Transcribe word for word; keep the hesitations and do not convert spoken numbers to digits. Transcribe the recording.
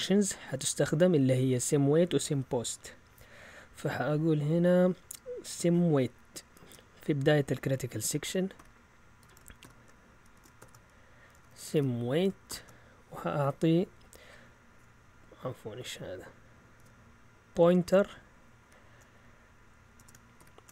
هتستخدم اللي هي sim wait و sim post. فهقول هنا sim wait في بداية الكريتيكال سيكشن sim wait، وهأعطي عفوا ايش هذا pointer